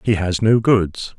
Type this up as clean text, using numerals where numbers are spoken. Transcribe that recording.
He has no goods.